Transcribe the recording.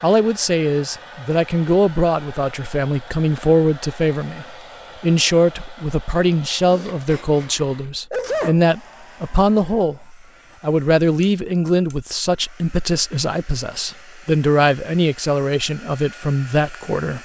All I would say is that I can go abroad without your family coming forward to favor me. In short, with a parting shove of their cold shoulders. And that, upon the whole, I would rather leave England with such impetus as I possess, than derive any acceleration of it from that quarter.